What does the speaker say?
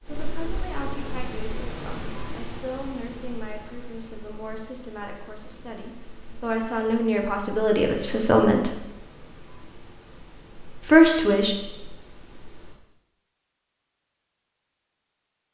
So the presently occupied base in Truk is still nursing my preference of a more systematic course of study, though I saw no near possibility of its fulfillment. First wish